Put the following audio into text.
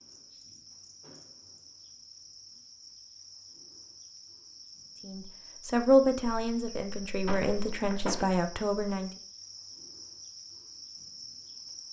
several battalions of infantry were in the trenches by october 9